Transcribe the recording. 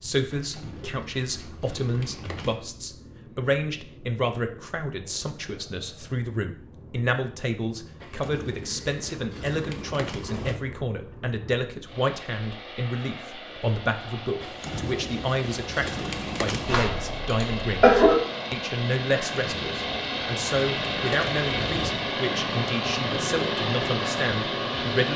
Sofas, couches, ottomans, busts, arranged in rather a crowded sumptuousness through the room, enamelled tables covered with expensive and elegant trifles in every corner, and a delicate white hand in relief on the back of a book to which the eye was attracted by the blaze of diamond rings, nature no less restless, and so, without knowing the reason, which indeed she herself did not understand, readily